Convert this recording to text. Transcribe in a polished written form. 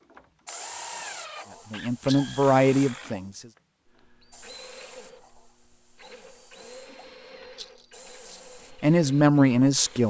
The infinite variety of things. And his memory and his skill